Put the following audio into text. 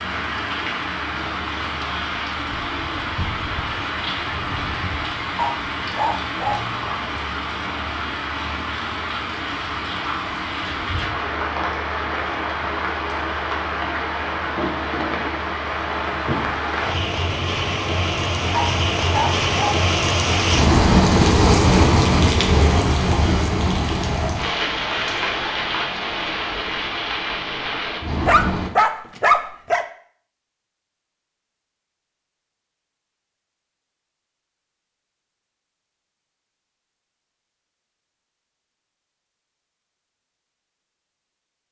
(no speech)